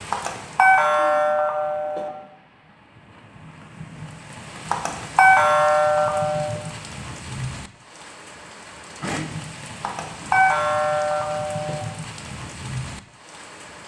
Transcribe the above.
(no speech)